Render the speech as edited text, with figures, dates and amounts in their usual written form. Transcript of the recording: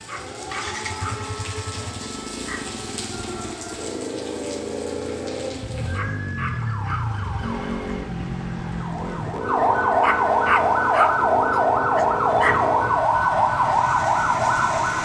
(no speech)